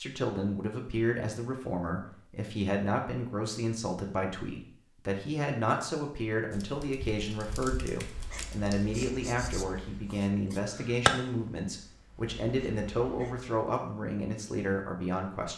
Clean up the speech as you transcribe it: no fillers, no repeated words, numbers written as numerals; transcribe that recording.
Sir Tilden would have appeared as the reformer if he had not been grossly insulted by Tweed. That he had not so appeared until the occasion referred to, and that immediately afterward he began the investigation of movements which ended in the total overthrow of the ring and its leader are beyond question.